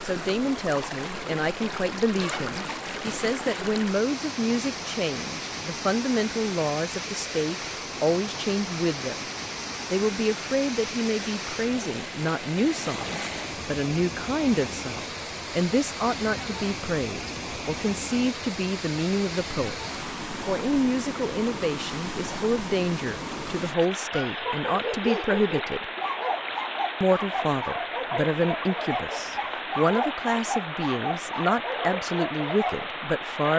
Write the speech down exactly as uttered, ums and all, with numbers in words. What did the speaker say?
So Damon tells me, and I can quite believe him, he says that when modes of music change, the fundamental laws of the state always change with them. They will be afraid that he may be praising not new songs, but a new kind of song, and this ought not to be praised, or conceived to be the meaning of the poet. For any musical innovation is full of danger to the whole state, and ought to be prohibited. Mortal father, but of an incubus, one of a class of beings not absolutely wicked, but far